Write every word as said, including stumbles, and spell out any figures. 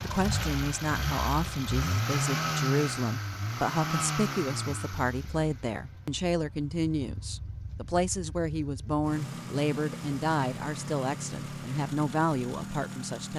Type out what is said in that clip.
The question is not how often Jesus visited Jerusalem, but how conspicuous was the part he played there. And Shaler continues, the places where he was born, labored, and died are still extant and have no value apart from such